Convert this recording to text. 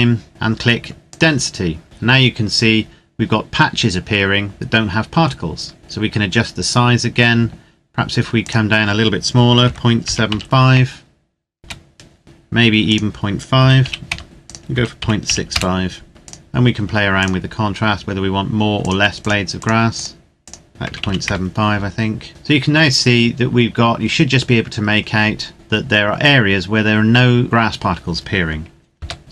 and click density. Now you can see we've got patches appearing that don't have particles. So we can adjust the size again. Perhaps if we come down a little bit smaller, 0.75, maybe even 0.5, and go for 0.65. And we can play around with the contrast, whether we want more or less blades of grass. Back to 0.75, I think. So you can now see that we've got, you should just be able to make out that there are areas where there are no grass particles appearing.